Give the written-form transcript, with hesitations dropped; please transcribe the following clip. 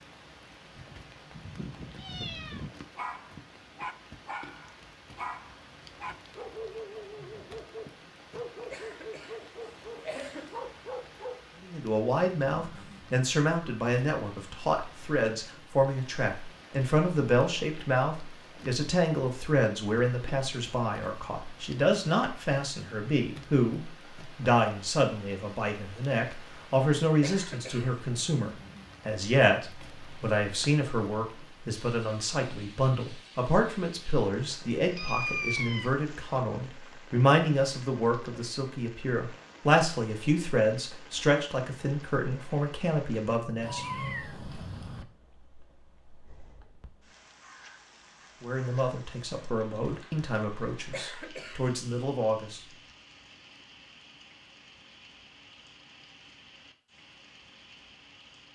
Into a wide mouth and surmounted by a network of taut threads forming a track. In front of the bell-shaped mouth is a tangle of threads wherein the passers-by are caught. She does not fasten her bee, who, dying suddenly of a bite in the neck, offers no resistance to her consumer. As yet, what I have seen of her work is but an unsightly bundle. Apart from its pillars, the egg pocket is an inverted conoid, reminding us of the work of the Silky Epeira. Lastly, a few threads, stretched like a thin curtain, form a canopy above the nest, wherein the mother takes up her abode. Springtime approaches, towards the middle of August.